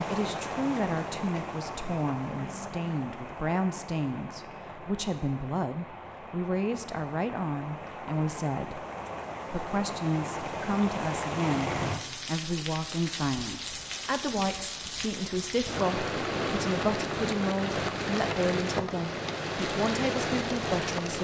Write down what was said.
It is true that our tunic was torn and stained with brown stains, which had been blood. We raised our right arm, and we said, "The questions come to us again," as we walk in silence. Add the whites, beaten to a stiff froth, put in a buttered pudding mould, and let boil until done. Heat 1 tablespoonful of butter in a